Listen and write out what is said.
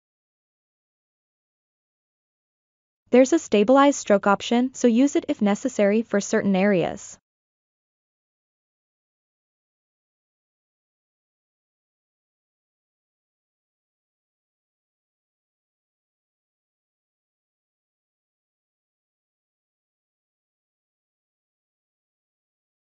There's a stabilized stroke option, so use it if necessary for certain areas.